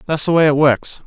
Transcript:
That's the way it works.